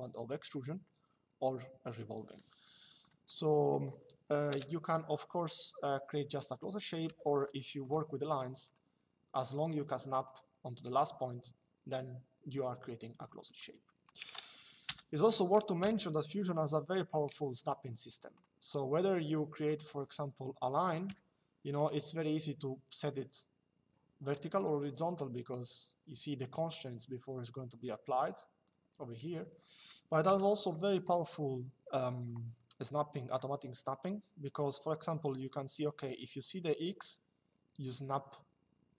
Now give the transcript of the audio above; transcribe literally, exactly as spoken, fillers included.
of extrusion or a revolving. So uh, you can of course uh, create just a closer shape, or if you work with the lines, as long as you can snap onto the last point, then you are creating a closer shape. It's also worth to mention that Fusion has a very powerful snapping system. So whether you create, for example, a line, you know, it's very easy to set it vertical or horizontal, because you see the constraints before it's going to be applied over here. But it has also very powerful um, snapping, automatic snapping, because, for example, you can see, okay, if you see the X, you snap